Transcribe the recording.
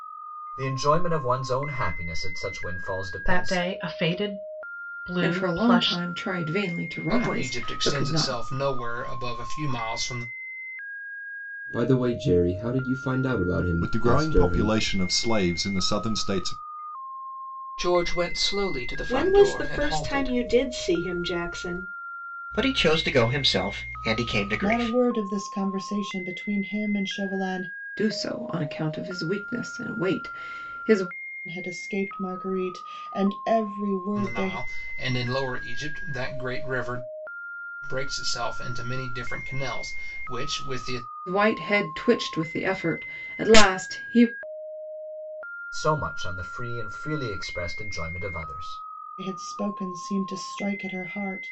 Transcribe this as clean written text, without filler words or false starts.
The enjoyment of one's own happiness at such windfalls depends. That day, a faded blue and for a long time tried vainly to rise. Egypt extends itself nowhere above a few miles from the... By the way, Jerry, how did you find out about him? With the growing population of slaves in the southern states... George went slowly to the front door. When was the first time you did see him, Jackson? But he chose to go himself, and he came to grief. Not a word of this conversation between him and Chauvelin. Do so on account of his weakness and weight. His had escaped Marguerite, and every word the Nile, and in Lower Egypt, that great river breaks itself into many different canals, which, with the white head twitched with the effort. At last, he... So much on the free and freely expressed enjoyment of others. He had spoken seemed to strike at her heart.